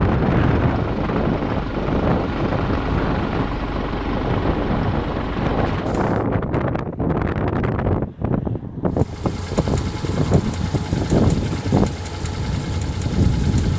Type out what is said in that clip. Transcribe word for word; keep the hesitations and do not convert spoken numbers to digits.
(no speech)